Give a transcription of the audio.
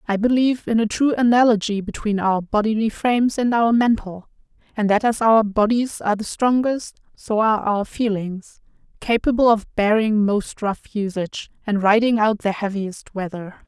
I believe in a true analogy between our bodily frames and our mental, and that as our bodies are the strongest, so are our feelings, capable of bearing most rough usage and riding out the heaviest weather.